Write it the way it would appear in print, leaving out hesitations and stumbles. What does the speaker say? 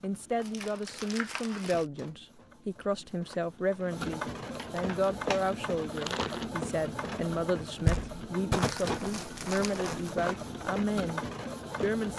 Instead he got a salute from the Belgians. He crossed himself reverently. "Thank God for our soldiers," he said, and Mother de Smet, weeping softly, murmured a devout Amen. German